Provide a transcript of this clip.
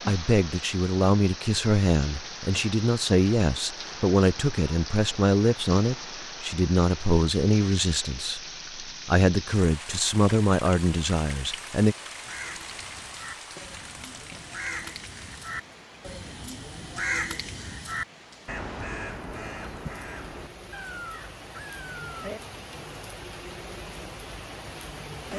I begged that she would allow me to kiss her hand, and she did not say yes, but when I took it and pressed my lips on it, she did not oppose any resistance. I had the courage to smother my ardent desires, and